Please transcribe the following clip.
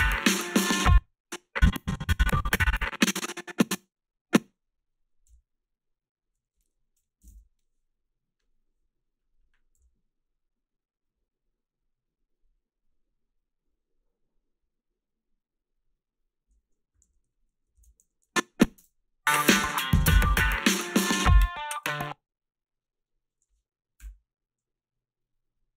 (no speech)